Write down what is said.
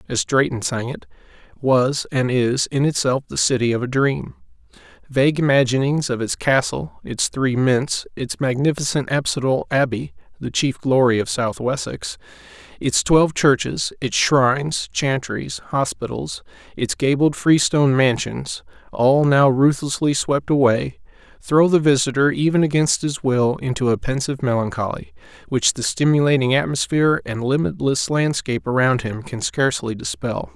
as Drayton sang it, was and is in itself the city of a dream. Vague imaginings of its castle, its 3 mints, its magnificent apsidal abbey, the chief glory of South Wessex, its 12 churches, its shrines, chantries, hospitals, its gabled freestone mansions, all now ruthlessly swept away, throw the visitor, even against his will, into a pensive melancholy, which the stimulating atmosphere and limitless landscape around him can scarcely dispel.